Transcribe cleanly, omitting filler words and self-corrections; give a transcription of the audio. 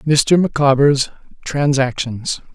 Mr. Macabre's Transactions.